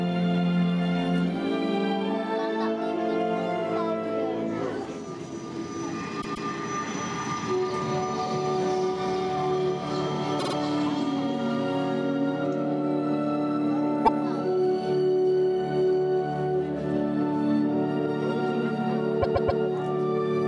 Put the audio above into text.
(no speech)